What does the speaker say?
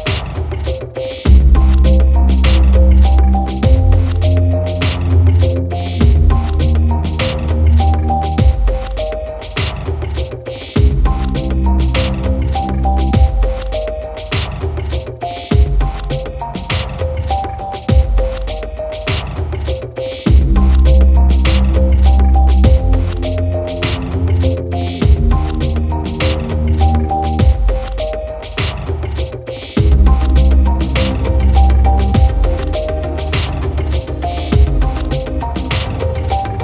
(no speech)